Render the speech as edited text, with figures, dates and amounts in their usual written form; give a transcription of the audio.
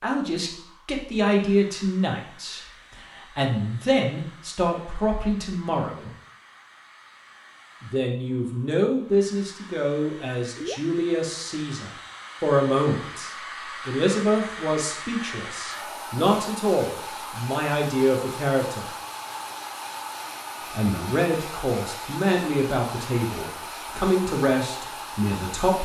I'll just get the idea tonight and then start properly tomorrow. Then you've no business to go as Julius Caesar. For a moment, Elizabeth was speechless. Not at all my idea of a character. And the red coursed madly about the table, coming to rest near the top